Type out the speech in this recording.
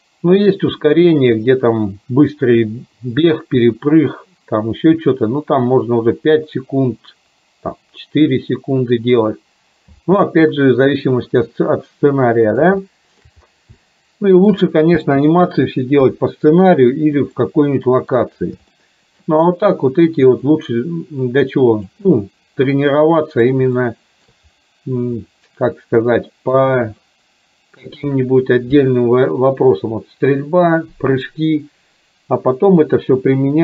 Ну, есть ускорение, где там быстрый бег, перепрыг, там еще что-то. Ну, там можно уже 5 секунд, там 4 секунды делать. Ну, опять же, в зависимости от сценария, да. Ну, и лучше, конечно, анимации все делать по сценарию или в какой-нибудь локации. Ну, а вот так вот эти вот лучше для чего? Ну, тренироваться именно, как сказать, по каким-нибудь отдельным вопросам. Вот стрельба, прыжки, а потом это все применять.